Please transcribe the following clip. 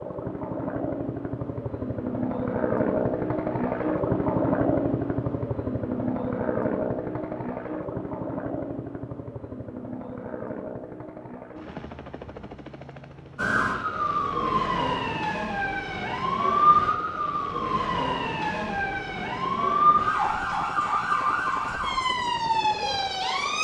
(no speech)